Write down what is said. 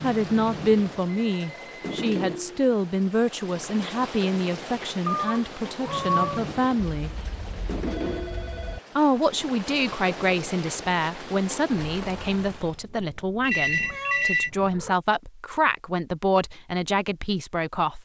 Had it not been for me, she had still been virtuous and happy in the affection and protection of her family." "Oh, what shall we do?" cried Grace in despair, when suddenly there came the thought of the little wagon. To draw himself up, crack went the board, and a jagged piece broke off.